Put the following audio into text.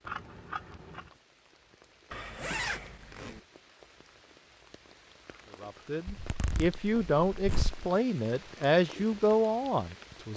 If you don't explain it as you go on.